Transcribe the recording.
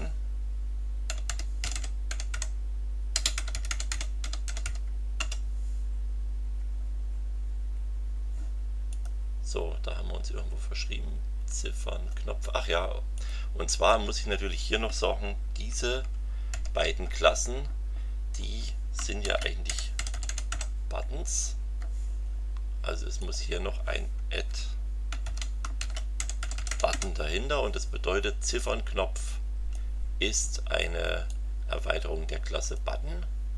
So, da haben wir uns irgendwo verschrieben. Ziffern, Knopf. Ach ja, und zwar muss ich natürlich hier noch sagen, diese beiden Klassen, die sind ja eigentlich Buttons. Also es muss hier noch ein Add-Button dahinter und das bedeutet, Ziffernknopf ist eine Erweiterung der Klasse Button.